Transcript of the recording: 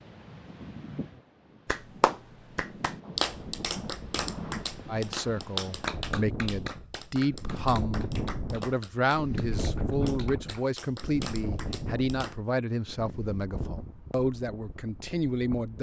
wide circle, making a deep hum that would have drowned his full, rich voice completely had he not provided himself with a megaphone. Roads that were continually more